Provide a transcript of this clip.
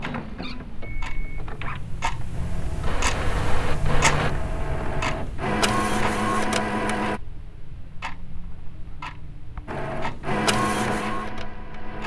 (no speech)